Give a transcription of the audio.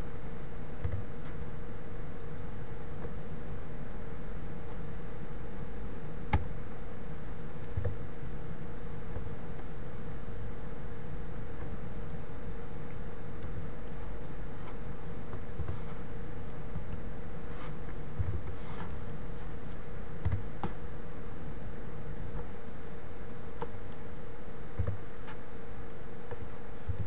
(no speech)